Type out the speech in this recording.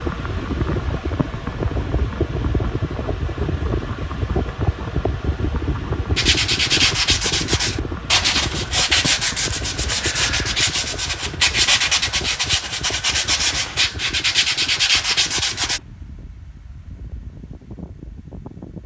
(no speech)